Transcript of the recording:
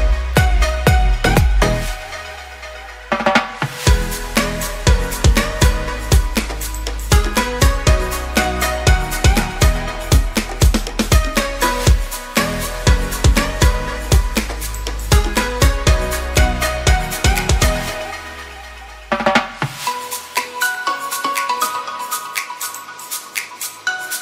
(no speech)